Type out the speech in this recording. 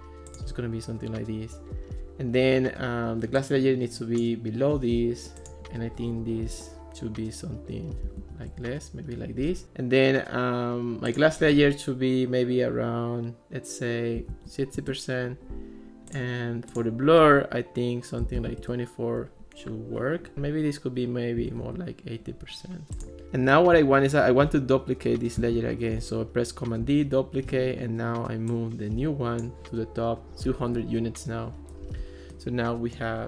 So it's going to be something like this. And then the glass layer needs to be below this, and I think this should be something like less, maybe like this. And then my glass layer should be maybe around, let's say 60%. And for the blur, I think something like 24 should work. Maybe this could be maybe more like 80%. And now what I want is I want to duplicate this layer again. So I press Command D, duplicate, and now I move the new one to the top, 200 units now. So now we have